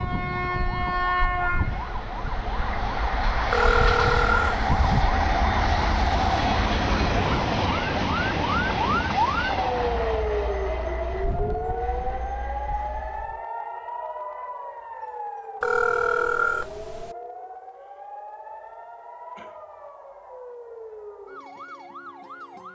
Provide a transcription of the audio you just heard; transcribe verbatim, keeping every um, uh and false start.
(no speech)